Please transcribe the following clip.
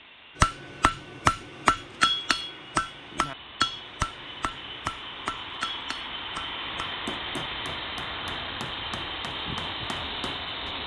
(no speech)